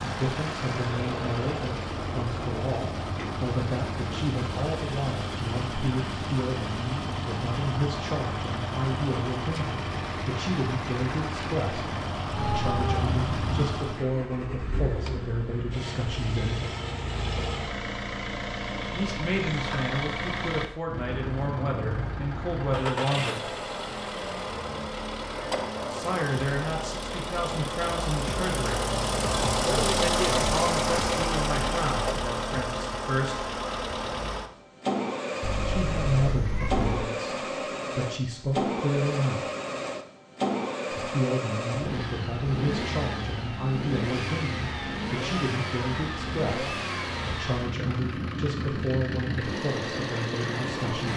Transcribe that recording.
Difference of the name Morocco comes to all, or the fact that she had all the while loved to feel that he was not in his charge and the idea within her that she didn't dare to express, the charge only just before one of the fullest of their later discussions ended. East Maidenspan will keep her a fortnight in warm weather, in cold weather longer. Sire, there are not 60,000 crowns in the treasury. What do we get the wrong question of my crown, Lord Francis I? She had another performance, but she spoke clearly enough. The old man was having his charge of an idea within him that she didn't dare to express, a charge only just before one of the fullest of their later discussions